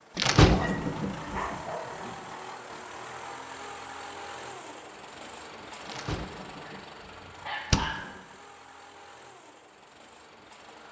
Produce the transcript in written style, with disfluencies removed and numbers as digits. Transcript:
(no speech)